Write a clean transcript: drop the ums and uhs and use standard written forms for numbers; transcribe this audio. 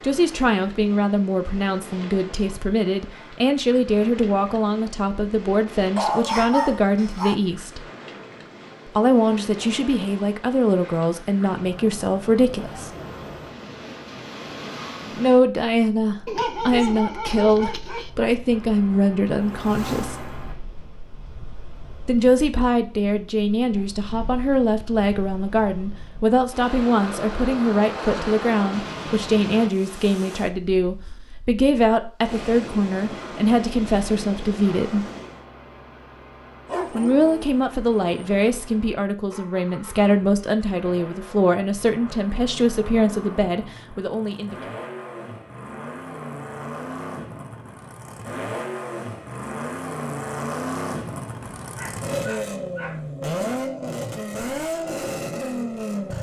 Josie's triumph being rather more pronounced than good taste permitted, Anne Shirley dared her to walk along the top of the board fence which bounded the garden to the east. "All I want is that you should behave like other little girls and not make yourself ridiculous." "No, Diana, I am not killed, but I think I am rendered unconscious." Then Josie Pye dared Jane Andrews to hop on her left leg around the garden, without stopping once or putting her right foot to the ground, which Jane Andrews gamely tried to do, but gave out at the third corner and had to confess herself defeated. When Marilla came up for the light, various skimpy articles of raiment scattered most untidily over the floor, and a certain tempestuous appearance of the bed were the only indicator.